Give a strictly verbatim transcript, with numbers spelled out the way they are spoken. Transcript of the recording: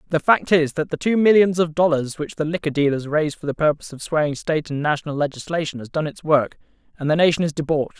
The fact is that the two millions of dollars which the liquor dealers raised for the purpose of swaying state and national legislation has done its work, and the nation is debauched.